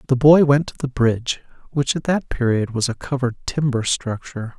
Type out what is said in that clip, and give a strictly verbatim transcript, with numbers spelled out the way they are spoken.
The boy went to the bridge, which at that period was a covered timber structure.